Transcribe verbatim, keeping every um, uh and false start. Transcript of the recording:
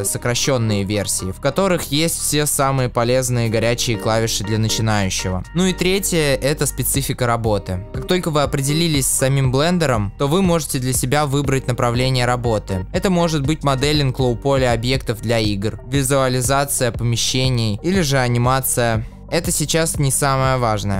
сокращенные версии, в которых есть все самые полезные горячие клавиши для начинающего. Ну и третье, это специфика работы. Как только вы определились с самим блендером, то вы можете для себя выбрать направление работы. Это может быть моделинг лоу-поли объектов для игр, визуализация помещений или же анимация. Это сейчас не самое важное.